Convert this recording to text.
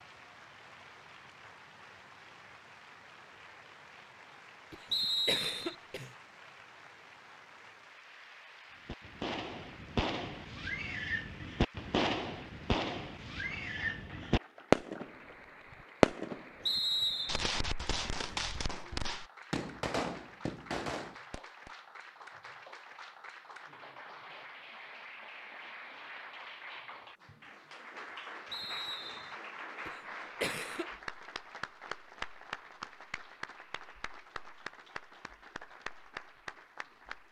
(no speech)